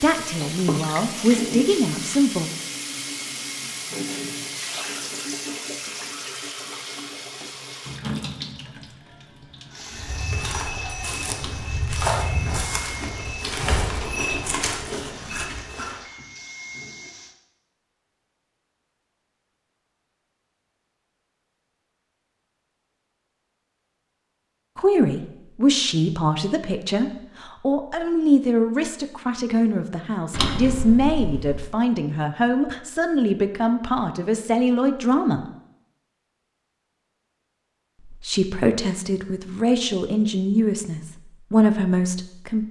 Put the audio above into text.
Dactyl, meanwhile, was digging out some books. Query, was she part of the picture? Or only the aristocratic owner of the house, dismayed at finding her home suddenly become part of a celluloid drama? She protested with racial ingenuousness, one of her most